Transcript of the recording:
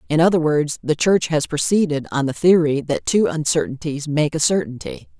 In other words, the church has proceeded on the theory that two uncertainties make a certainty.